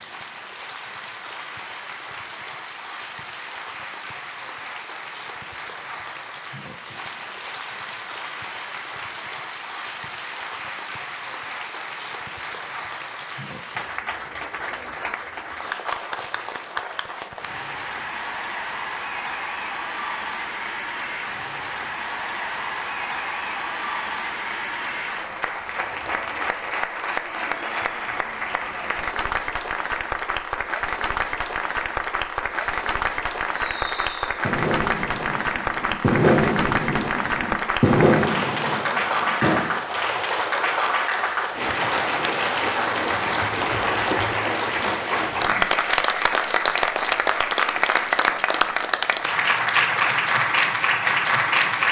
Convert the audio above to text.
(no speech)